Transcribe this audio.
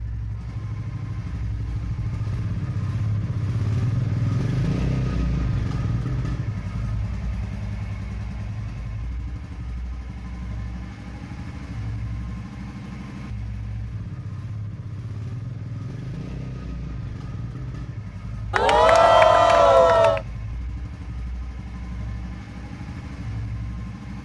(no speech)